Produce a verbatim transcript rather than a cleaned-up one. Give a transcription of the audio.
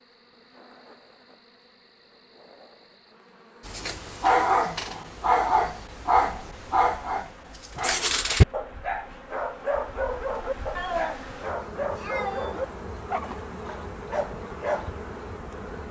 (no speech)